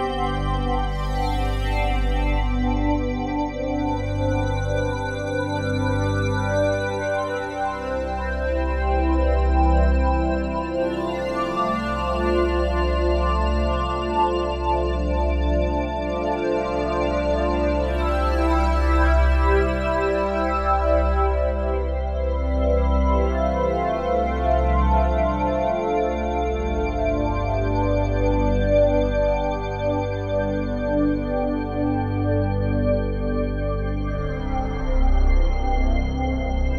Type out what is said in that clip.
(no speech)